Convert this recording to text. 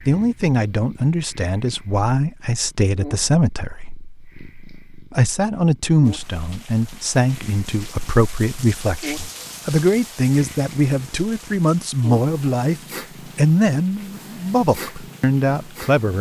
The only thing I don't understand is why I stayed at the cemetery. I sat on a tombstone and sank into appropriate reflection. The great thing is that we have 2 or 3 months more of life, and then bubble. Turned out cleverer